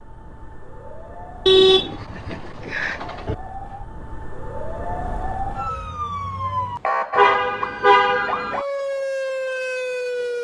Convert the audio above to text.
(no speech)